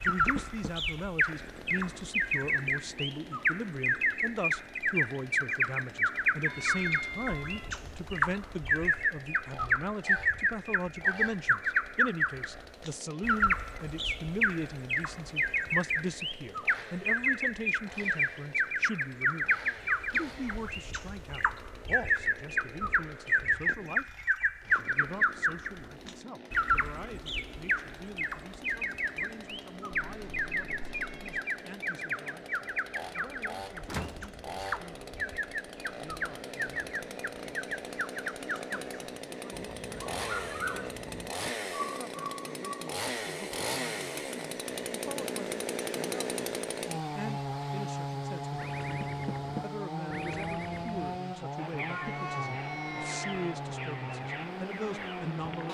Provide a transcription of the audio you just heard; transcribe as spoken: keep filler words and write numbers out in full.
To reduce these abnormalities means to secure a more stable equilibrium, and thus to avoid social damages, and at the same time to prevent the growth of the abnormality to pathological dimensions. In any case, the saloon and its humiliating indecency must disappear, and every temptation to intemperance should be removed. What if we were to strike out all suggestive influences from social life, and give up social life itself? The variety that nature really produces are brains which are more viable than others, these anti-social actions. The very actions disturbances, and of those anomalous